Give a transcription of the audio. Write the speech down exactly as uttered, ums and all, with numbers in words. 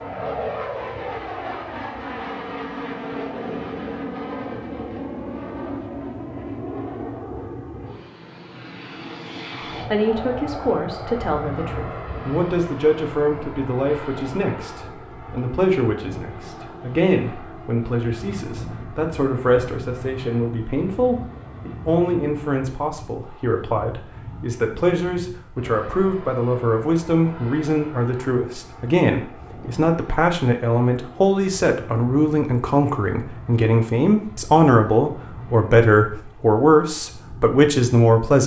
And he took his course to tell her the truth. And what does the judge affirm to be the life which is next, and the pleasure which is next? Again, when pleasure ceases, that sort of rest or cessation will be painful? The only inference possible, he replied, is that pleasures which are approved by the lover of wisdom and reason are the truest. Again, is not the passionate element wholly set on ruling and conquering and getting fame? It's honorable, or better, or worse, but which is the more pleasant?